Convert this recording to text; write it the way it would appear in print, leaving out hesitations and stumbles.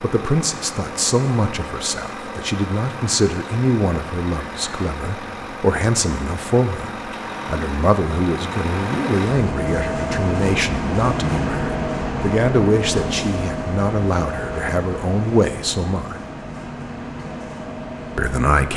But the princess thought so much of herself that she did not consider any one of her lovers clever or handsome enough for her, and her mother, who was getting really angry at her determination not to be married, began to wish that she had not allowed her to have her own way so much. Than I